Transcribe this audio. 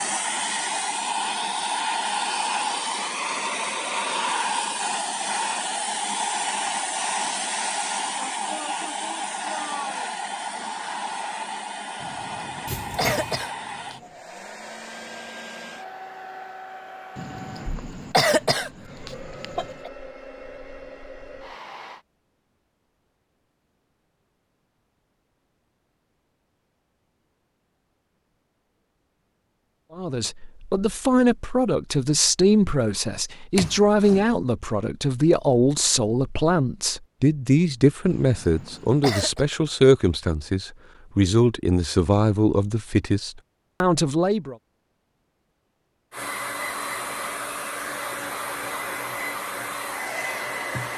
But the finer product of the steam process is driving out the product of the old solar plants. Did these different methods, under the special circumstances, result in the survival of the fittest? Amount of labour.